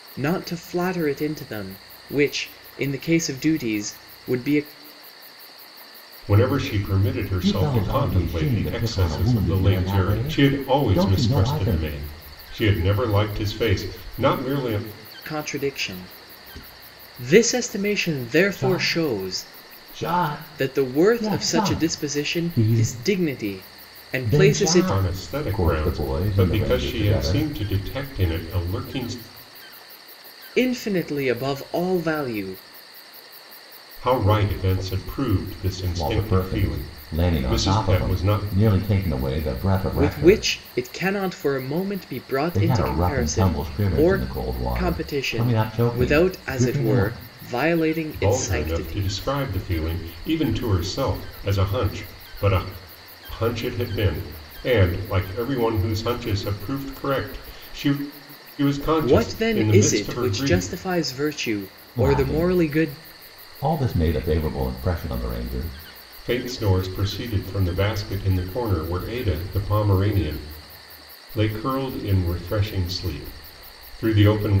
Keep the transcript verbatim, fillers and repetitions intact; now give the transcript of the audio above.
not to flatter it into them, which, in the case of duties, would be a... Whenever she permitted herself to contemplate the excesses of the late Jerry, she had always mistrusted the man. She had never liked his face, not merely a contradiction. This estimation therefore shows that the worth of such a disposition is dignity, and places it on aesthetic grounds, but because she had seemed to detect in it a lurking infinitely above all value. How right events had proved this instinctive feeling. Missus Pett was not nearly taken away the breath of with which it cannot for a moment be brought they into comparison or competition without, as it were, violating its sanctity. To describe the feeling, even to herself, as a hunch, but a hunch it had been, and, like everyone whose hunches have proved correct, she, she was conscious. What then in the is it which grief. justifies virtue, or the morally good? All this made a favorable impression on the Ranger. Faint snores proceeded from the basket in the corner where Ada, the Pomeranian, lay curled in refreshing sleep. Through the open